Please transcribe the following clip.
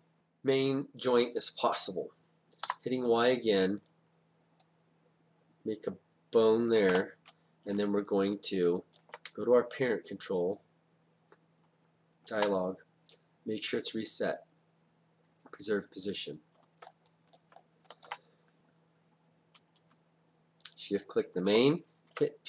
main joint as possible. Hitting Y again, make a bone there, and then we're going to go to our parent control dialog, make sure it's reset, preserve position. Shift click the main, hit